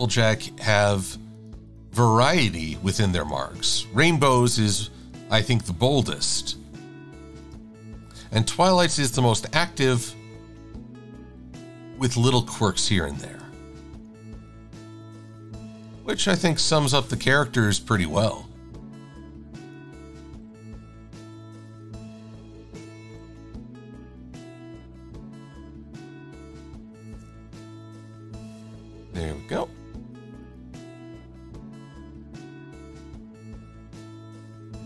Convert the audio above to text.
Jack have variety within their marks. Rainbows is, I think, the boldest. And Twilight's is the most active, with little quirks here and there. Which I think sums up the characters pretty well. There we go.